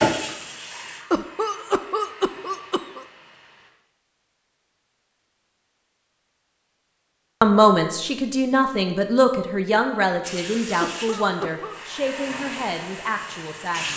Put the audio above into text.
For moments she could do nothing but look at her young relative in doubtful wonder, shaking her head with actual sadness.